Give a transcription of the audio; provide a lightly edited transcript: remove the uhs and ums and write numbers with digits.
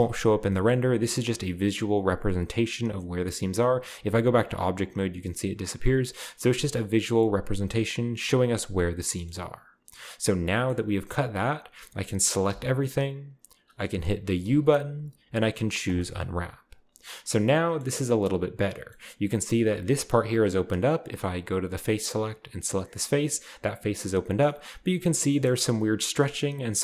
won't show up in the render. This is just a visual representation of where the seams are. If I go back to object mode, you can see it disappears. So it's just a visual representation showing us where the seams are. So now that we have cut that, I can select everything, I can hit the U button, and I can choose unwrap. So now this is a little bit better. You can see that this part here is opened up. If I go to the face select and select this face, that face is opened up, but you can see there's some weird stretching and